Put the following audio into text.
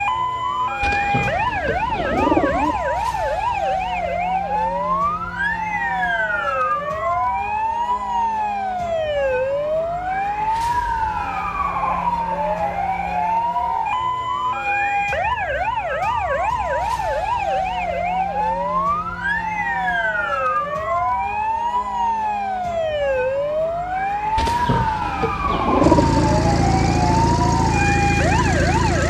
(no speech)